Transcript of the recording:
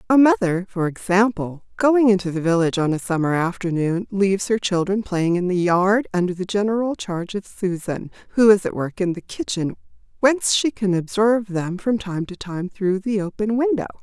A mother, for example, going into the village on a summer afternoon, leaves her children playing in the yard under the general charge of Susan, who is at work in the kitchen, whence she can observe them from time to time through the open window.